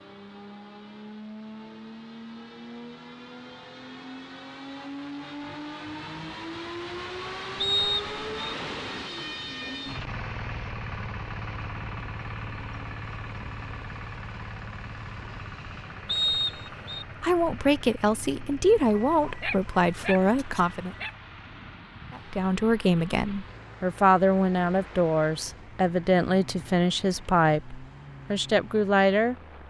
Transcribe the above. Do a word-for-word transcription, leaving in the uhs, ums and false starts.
I won't break it, Elsie. Indeed I won't, replied Flora, confidently. Down to her game again. Her father went out of doors, evidently to finish his pipe. Her step grew lighter,